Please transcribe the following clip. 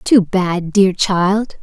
Too bad, dear child.